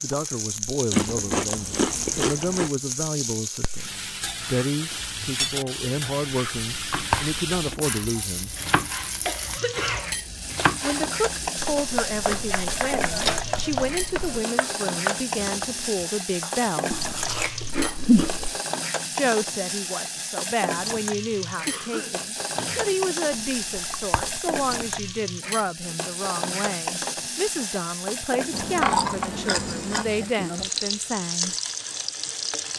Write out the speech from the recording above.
The doctor was boiling over with anger, but Montgomery was a valuable assistant. Steady, capable, and hard-working, and he could not afford to lose him. When the cook told her everything was ready, she went into the women's room and began to pull the big bell. Joe said he wasn't so bad when you knew how to take him, but he was a decent sort so long as you didn't rub him the wrong way. Mrs. Donnelly played the piano for the children, and they danced and sang.